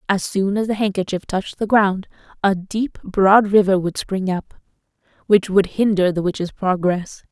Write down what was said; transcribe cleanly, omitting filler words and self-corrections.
As soon as the handkerchief touched the ground, a deep, broad river would spring up, which would hinder the witch's progress.